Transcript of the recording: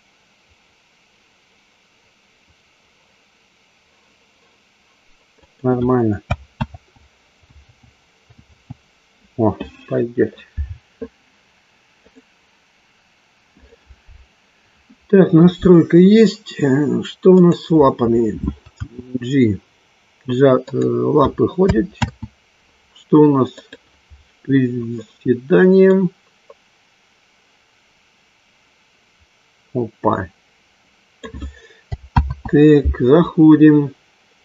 Нормально. О, пойдет. Так, настройка есть. Что у нас с лапами? Лапы ходят. Что у нас с приседанием? Опа. Так, заходим.